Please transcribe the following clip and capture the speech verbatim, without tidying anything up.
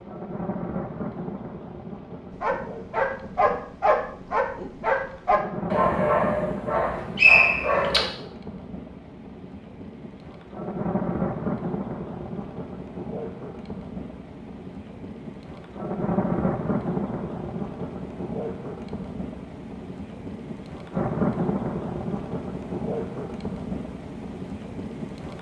(no speech)